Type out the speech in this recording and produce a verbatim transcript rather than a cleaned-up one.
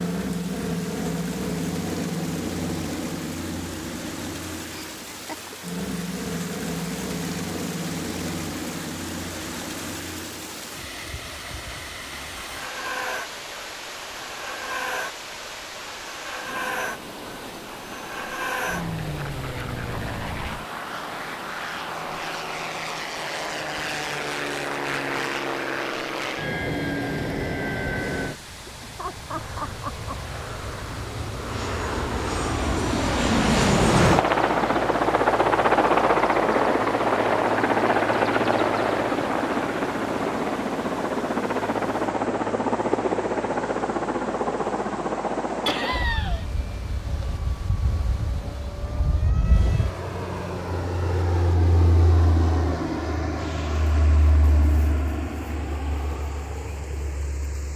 (no speech)